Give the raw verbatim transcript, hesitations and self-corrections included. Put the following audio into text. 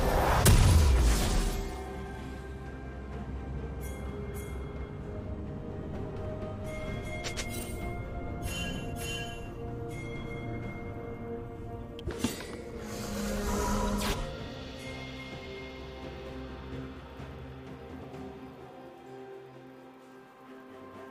(no speech)